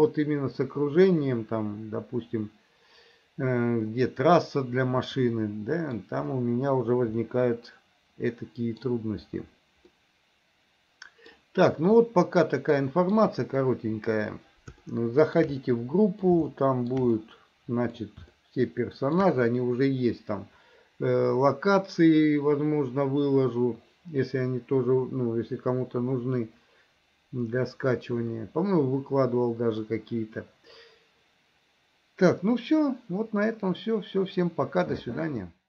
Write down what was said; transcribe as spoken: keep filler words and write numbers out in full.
Вот именно с окружением, там, допустим, где трасса для машины, да, там у меня уже возникают такие трудности. Так, ну вот пока такая информация коротенькая. Заходите в группу, там будут, значит, все персонажи, они уже есть там. Локации, возможно, выложу, если они тоже, ну, если кому-то нужны для скачивания. По-моему, выкладывал даже какие-то. Так, ну все, вот на этом все. Все, всем пока, до свидания.